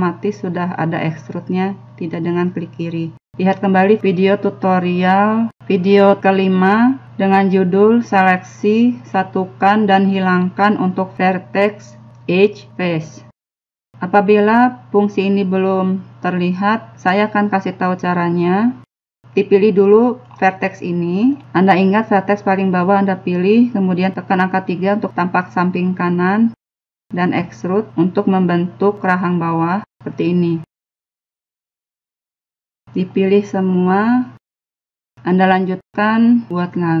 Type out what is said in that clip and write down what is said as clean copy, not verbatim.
otomatis sudah ada extrude-nya, tidak dengan klik kiri. Lihat kembali video tutorial video kelima dengan judul seleksi, satukan dan hilangkan untuk vertex, edge, face. Apabila fungsi ini belum terlihat, saya akan kasih tahu caranya. Dipilih dulu vertex ini. Anda ingat vertex paling bawah Anda pilih, kemudian tekan angka 3 untuk tampak samping kanan dan extrude untuk membentuk rahang bawah seperti ini. Dipilih semua, Anda lanjutkan buat lagi.